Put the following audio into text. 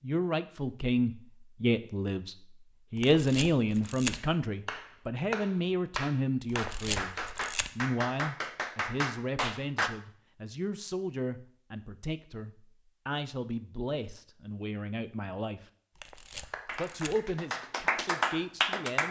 Your rightful king yet lives. He is an alien from his country, but Heaven may return him to your prayers. Meanwhile, as his representative, as your soldier and protector, I shall be blessed in wearing out my life. But to open his castle gates to the enemy